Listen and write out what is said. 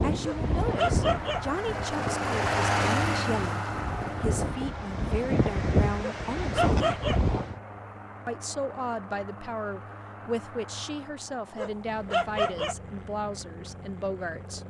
As you will notice, Johnny Chuck's coat is greenish yellow. His feet are very dark brown, almost black. Quite so awed by the power with which she herself had endowed the Vidas and Blausers and Bogarts.